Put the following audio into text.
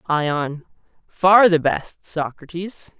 Ion. Far the best, Socrates.